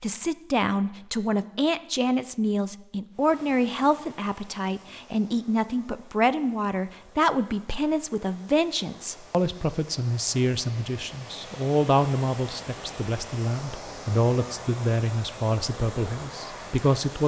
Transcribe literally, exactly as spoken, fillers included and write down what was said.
to sit down to one of Aunt Janet's meals in ordinary health and appetite and eat nothing but bread and water, that would be penance with a vengeance. All his prophets and his seers and magicians, all down the marble steps to bless the land, and all that stood bearing as far as the purple hills, because it was